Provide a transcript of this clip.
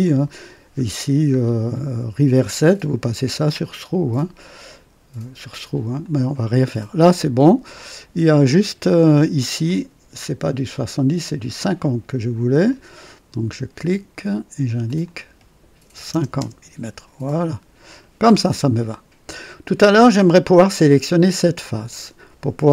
Hein. Ici, Riverset, vous passez ça sur Stroh. Hein. Mais on va rien faire. Là, c'est bon. Il y a juste ici, c'est pas du 70, c'est du 50 que je voulais. Donc je clique et j'indique 50 mm. Voilà. Comme ça, ça me va. Tout à l'heure, j'aimerais pouvoir sélectionner cette face pour pouvoir